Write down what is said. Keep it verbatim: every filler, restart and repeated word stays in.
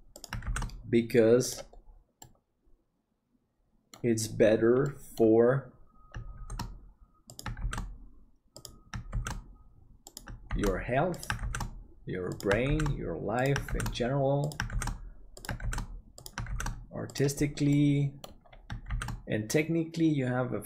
because it's better for your health, your brain, your life in general, artistically and technically. You have a